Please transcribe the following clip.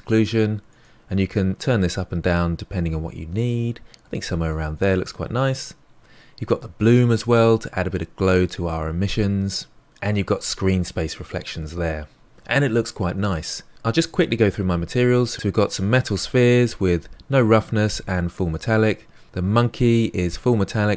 occlusion, and you can turn this up and down depending on what you need. I think somewhere around there looks quite nice. You've got the bloom as well to add a bit of glow to our emissions, and you've got screen space reflections there, and it looks quite nice. I'll just quickly go through my materials. So we've got some metal spheres with no roughness and full metallic. The monkey is full metallic